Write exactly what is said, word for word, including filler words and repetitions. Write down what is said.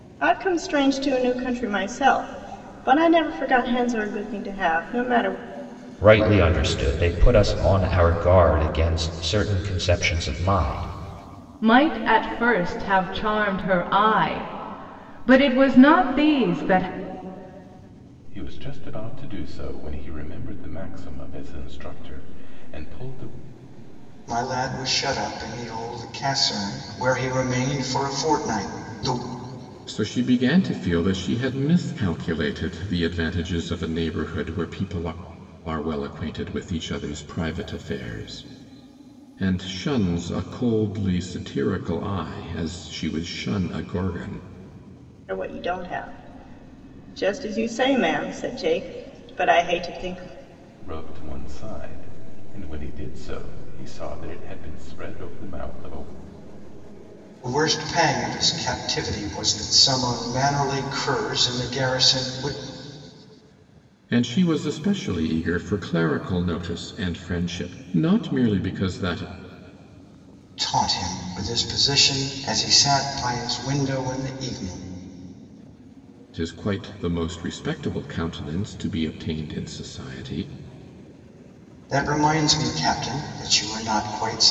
I've come strange to a new country myself, but I never forgot hens are a good thing to have, no matter what. Rightly understood, they put us on our guard against certain conceptions of might. Might at first have charmed her eye, but it was not these that... He was just about to do so when he remembered the maxim of his instructor, and pulled the... My lad was shut up in the old caserne, where he remained for a fortnight. The... So she began to feel that she had miscalculated the advantages of a neighborhood where people are... are well acquainted with each other's private affairs, and shuns a coldly satirical eye as she would shun a Gorgon. Or what you don't have. Just as you say, ma'am, said Jake, but I hate to think... Rubbed to one side, and when he did so, he saw that it had been spread over the mouth of a... The worst pang of his captivity was that some unmannerly curs in the garrison would... And she was especially eager for clerical notice and friendship, not merely because that taught him with his position as he sat by his window in the evening. It is quite the most respectable countenance to be obtained in society. That reminds me, Captain, that you are not quite